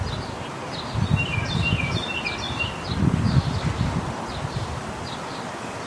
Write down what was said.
(no speech)